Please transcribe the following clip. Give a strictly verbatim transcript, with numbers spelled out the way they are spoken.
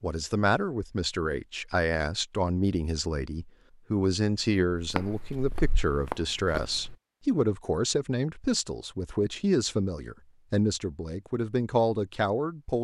"What is the matter with Mister H?" I asked on meeting his lady, who was in tears and looking the picture of distress. He would, of course, have named pistols, with which he is familiar, and Mister Blake would have been called a coward,